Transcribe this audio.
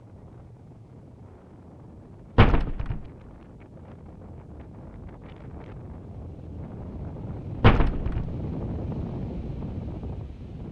(no speech)